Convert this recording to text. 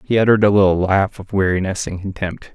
He uttered a little laugh of weariness and contempt.